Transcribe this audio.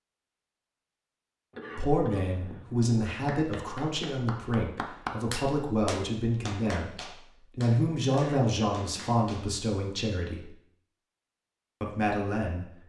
Poor man who was in the habit of crouching on the brink of a public well which had been condemned, and on whom Jean Valjean was fond of bestowing charity. Of Madeleine,